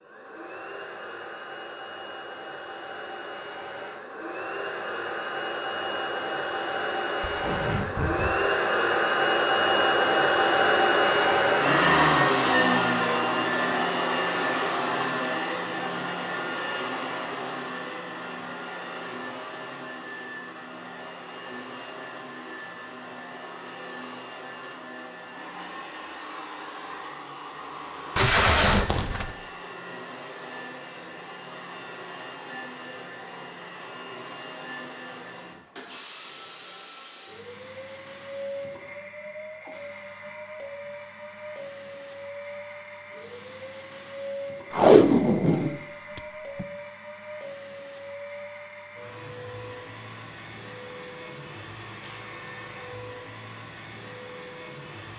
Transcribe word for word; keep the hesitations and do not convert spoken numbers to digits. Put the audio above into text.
(no speech)